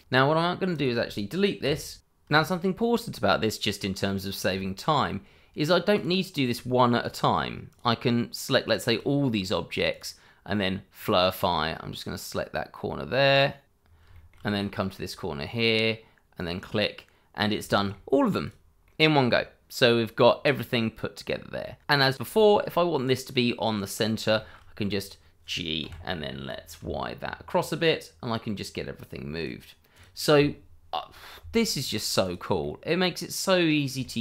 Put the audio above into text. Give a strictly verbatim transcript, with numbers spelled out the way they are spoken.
Now what I'm going to do is actually delete this. Now something important about this, just in terms of saving time, is I don't need to do this one at a time. I can select, let's say, all these objects and then flow of fire. I'm just going to select that corner there and then come to this corner here and then click, and it's done all of them in one go. So we've got everything put together there. And as before, if I want this to be on the center, I can just G and then let's Y that across a bit, and I can just get everything moved. So uh, this is just so cool. It makes it so easy to